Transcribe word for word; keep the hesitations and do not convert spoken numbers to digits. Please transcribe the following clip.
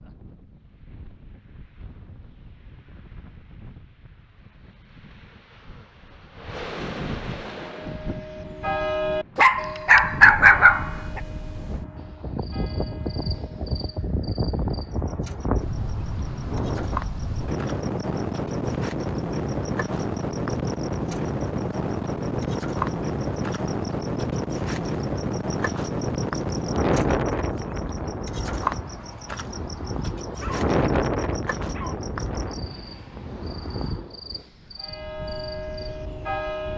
(no speech)